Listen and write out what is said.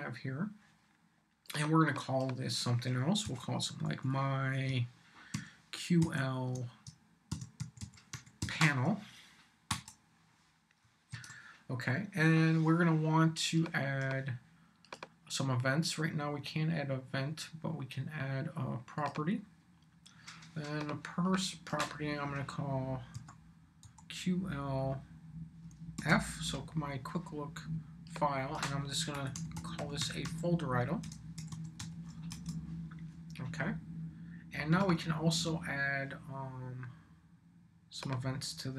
have here. And we're going to call this something else. We'll call it something like my QL panel. Okay, and we're going to want to add some events. Right now we can't add an event, but we can add a property. And a property I'm going to call QLF, so my quick look file, and I'm just going to call this a folder item. Okay, and now we can also add some events to